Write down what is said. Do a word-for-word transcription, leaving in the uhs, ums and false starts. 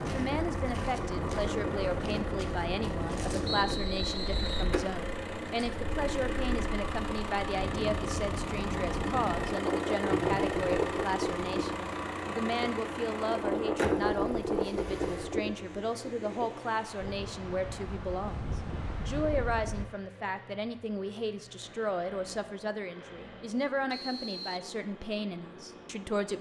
If a man has been affected, pleasurably or painfully by anyone, of a class or nation different from his own, and if the pleasure or pain has been accompanied by the idea of the said stranger as cause, under the general category of the class or nation, the man will feel love or hatred not only to the individual stranger, but also to the whole class or nation whereto he belongs. Joy arising from the fact that anything we hate is destroyed or suffers other injury is never unaccompanied by a certain pain in us towards it